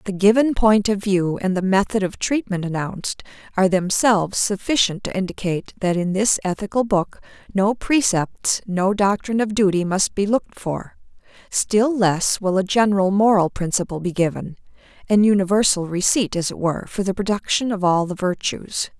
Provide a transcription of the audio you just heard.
The given point of view and the method of treatment announced are themselves sufficient to indicate that in this ethical book no precepts, no doctrine of duty must be looked for. Still less will a general moral principle be given, an universal receipt, as it were, for the production of all the virtues.